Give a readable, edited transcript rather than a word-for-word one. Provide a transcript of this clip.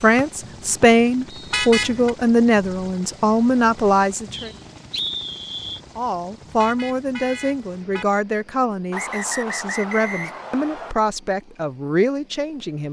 France, Spain, Portugal, and the Netherlands all monopolize the trade. All, far more than does England, regard their colonies as sources of revenue. The prospect of really changing him